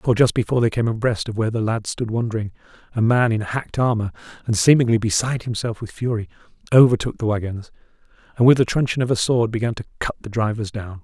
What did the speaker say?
For just before they came abreast of where the lad stood wondering, a man in hacked armour, and seemingly beside himself with fury, overtook the waggons, and with the truncheon of a sword began to cut the drivers down.